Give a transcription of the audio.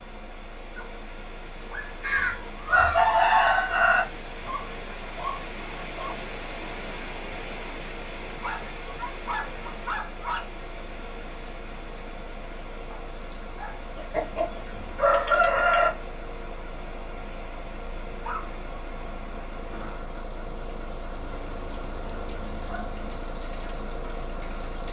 (no speech)